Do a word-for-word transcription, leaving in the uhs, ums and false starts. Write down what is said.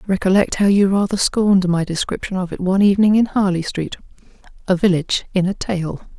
Recollect how you rather scorned my description of it one evening in Harley Street, a village in a tale.